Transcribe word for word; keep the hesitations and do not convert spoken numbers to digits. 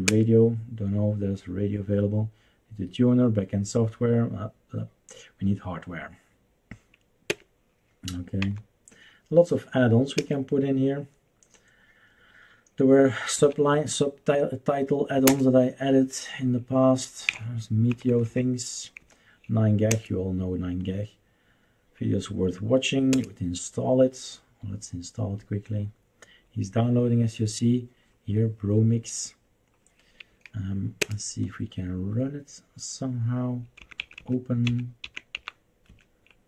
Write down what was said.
radio. Don't know if there's a radio available. The tuner, backend software. Uh, uh, we need hardware. Okay, lots of add-ons we can put in here. There were subline, subtitle add-ons that I added in the past. There's Meteo things, nine gag. You all know nine gag. Videos worth watching. You would install it. Let's install it quickly. He's downloading, as you see here, Bromix. Um, let's see if we can run it somehow. Open.